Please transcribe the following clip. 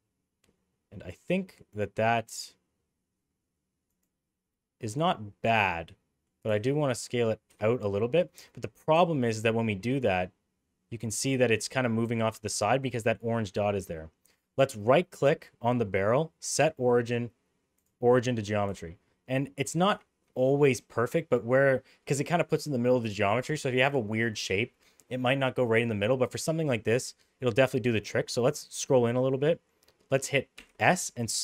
And I think that is not bad, but I do want to scale it out a little bit. But the problem is that when we do that, you can see that it's kind of moving off to the side because that orange dot is there. Let's right click on the barrel, set origin to geometry. And it's not always perfect, but because it kind of puts in the middle of the geometry. So if you have a weird shape, it might not go right in the middle, but for something like this, it'll definitely do the trick. So let's scroll in a little bit. Let's hit S and